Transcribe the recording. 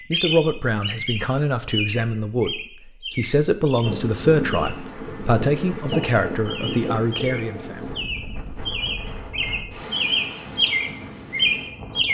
Mr. Robert Brown has been kind enough to examine the wood. He says it belongs to the fir tribe, partaking of the character of the Araucarian family.